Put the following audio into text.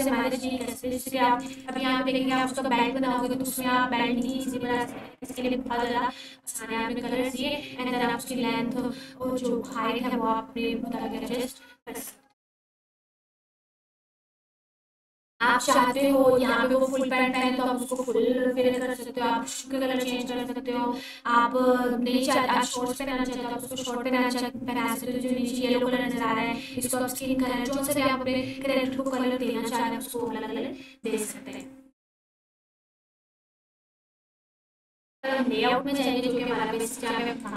से मैनेज नहीं कर सकते। जैसे कि आप अभी यहाँ पे देखेंगे, आप उसका बेल्ट बनाओगे तो उसमें आप बेल्ट नहीं इजी बना सकते, इसके लिए बहुत ज़्यादा आसान है। आपने कलर दिए एंड देन आप उसकी लेंथ और जो हाइट है वो आप अपने मुताबिक एडजस्ट कर सकते। आप चाहते हो यहाँ पे वो फुल पैंट पहने तो आप उसको फुल वेयर कर सकते हो, आप कलर चेंज कर सकते हो। आप नहीं चाहते, आप शॉर्ट्स पहनना चाहते हो आप उसको शॉर्ट पहना सकते हो। जो नीचे येलो कलर नजर आ रहा है इसको आप स्किन कलर, जो से भी आप अपने कैरेक्टर को कलर देना चाह रहे हैं उसको अलग अलग दे सकते हैं। लेआउट में जाएंगे जो कि हमारा बेसिक